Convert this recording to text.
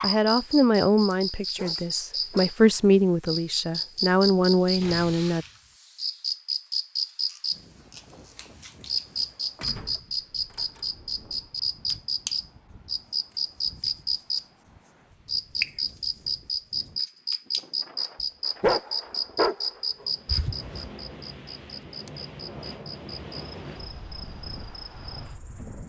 I had often in my own mind pictured this, my first meeting with Alicia, now in one way, now in another.